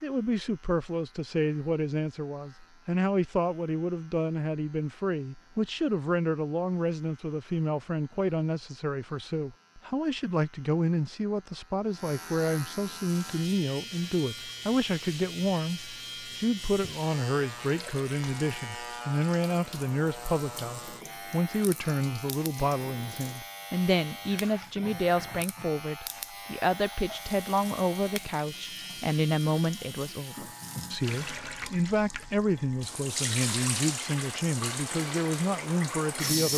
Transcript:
it would be superfluous to say what his answer was, and how he thought what he would have done had he been free, which should have rendered a long residence with a female friend quite unnecessary for Sue. How I should like to go in and see what the spot is like where I am so soon to kneel and do it. I wish I could get warm. Jude put on her his greatcoat in addition, and then ran out to the nearest public house, whence he returned with a little bottle in his hand. And then, even as Jimmie Dale sprang forward, the other pitched headlong over the couch, and in a moment it was over. Sealed. In fact, everything was close and handy in Jude's single chamber because there was not room for it to be otherwise.